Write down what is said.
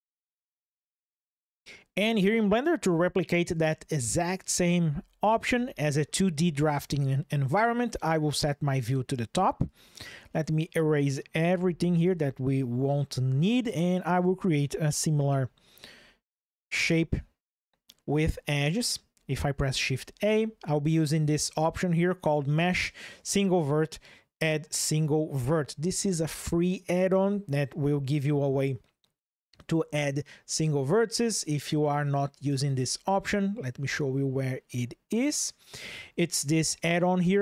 And here in Blender, to replicate that exact same option as a 2D drafting environment, I will set my view to the top. Let me erase everything here that we won't need, and I will create a similar shape with edges. If I press Shift A, I'll be using this option here called Mesh Single Vert, Add Single Vert. This is a free add-on that will give you a way to add single vertices if you are not using this option. Let me show you where it is. It's this add-on here